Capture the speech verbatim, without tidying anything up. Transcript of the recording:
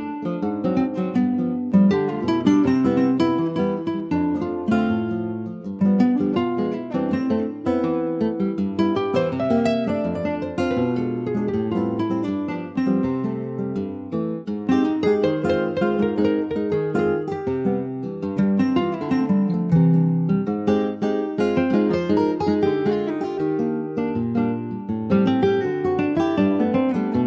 (no speech)